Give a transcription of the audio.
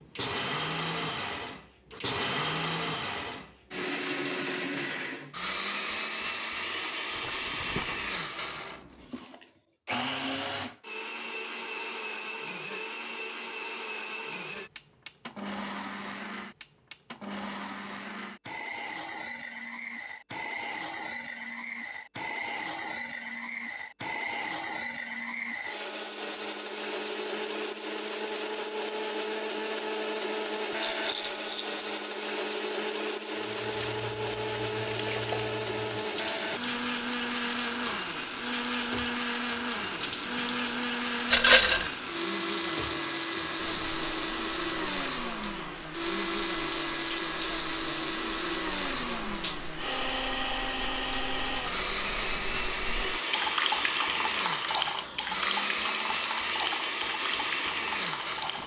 (no speech)